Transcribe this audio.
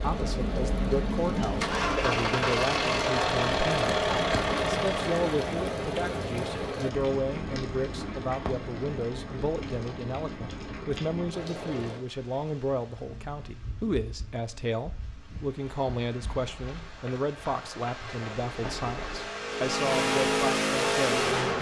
Opposite is the courthouse, where we can go left into steps well with the back views, the doorway and the bricks about the upper windows, bullet-dented and eloquent, with memories of the feud which had long embroiled the whole county. "Who is?" asked Hale, looking calmly at his questioner, and the red fox lapped into baffled silence. "I saw a red fox that day."